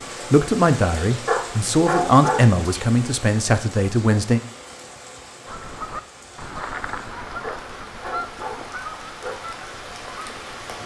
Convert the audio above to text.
looked at my diary and saw that Aunt Emma was coming to spend Saturday to Wednesday.